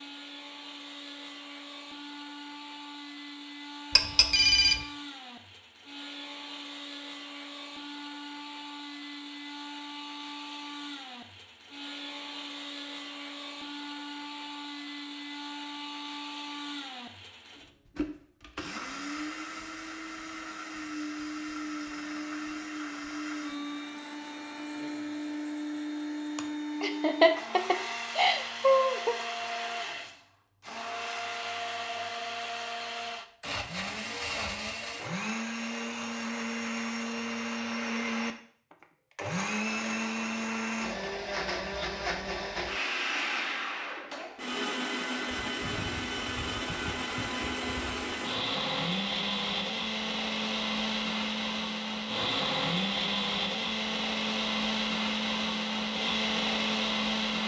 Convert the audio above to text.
(no speech)